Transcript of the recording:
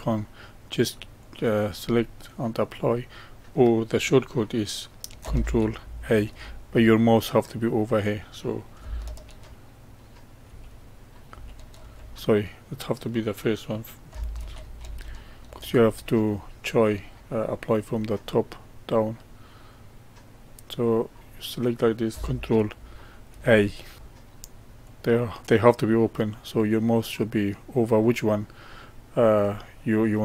upon, just select and apply, or the shortcut is Control A, but your mouse have to be over here, so sorry, it have to be the first one, because you have to try apply from the top down. So you select like this, Control A, they have to be open, so your mouse should be over which one you want